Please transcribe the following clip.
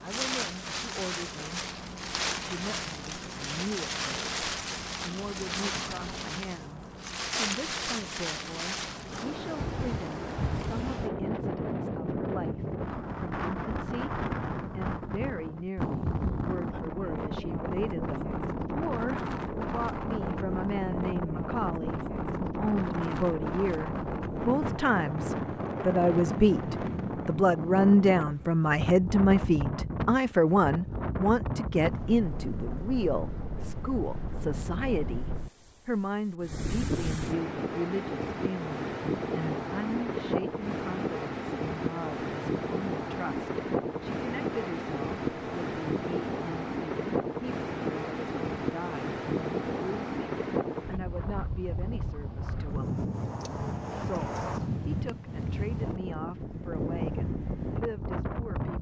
I remember she ordered me the necklace and I knew it hurt. Nor would move across my hands. From this point, therefore, we shall present some of the incidents of her life, from infancy, and very nearly word for word as she related them, for we bought me from a man named Macaulay, who owned me about a year. Both times that I was beat, the blood run down from my head to my feet. I, for one, want to get into the real school society. Her mind was deeply imbued with religious feeling, and an unshaken confidence in God as her only trust. She connected herself with the A.M.E. He was afraid I was going to die, and he would lose me, and I would not be of any service to him. So he took and traded me off for a wagon, and lived as poor people